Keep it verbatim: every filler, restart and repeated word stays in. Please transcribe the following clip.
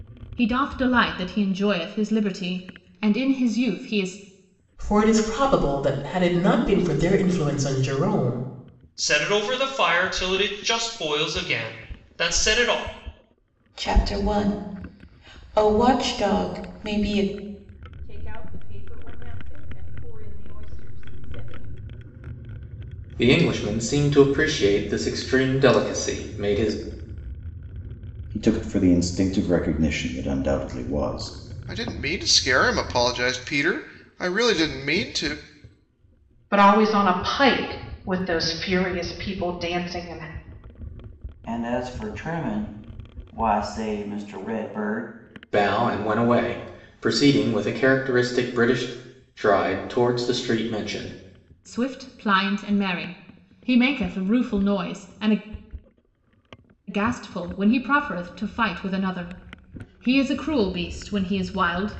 He doth delight that he enjoyeth his liberty, and in his youth he is... For it is probable that had it not been for their influence on Jerome... Set it over the fire till it just boils again. Then set it off. Chapter one. A watchdog may be a... Take out the paper or napkin and pour in the oysters, said he. The Englishman seemed to appreciate this extreme delicacy, made his... He took it for the instinctive recognition it undoubtedly was. I didn't mean to scare him, apologized Peter. I really didn't mean to. But always on a pike, with those furious people dancing and... And as for trimming, why say, Mister Redbird... Bow and went away, proceeding with a characteristic British stride towards the street mentioned. Swift, pliant, and merry, he maketh a rueful noise, and a gastful when he proffereth to fight with another. He is a cruel beast when he is wild,